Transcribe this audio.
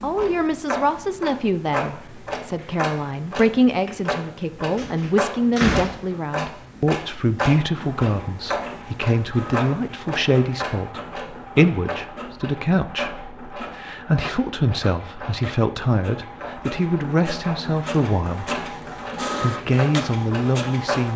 "Oh, you're Mrs. Ross's nephew, then," said Caroline, breaking eggs into her cake bowl and whisking them deftly round. Walked through beautiful gardens. He came to a delightful shady spot, in which stood a couch, and he thought to himself, as he felt tired, that he would rest himself for a while and gaze on the lovely scene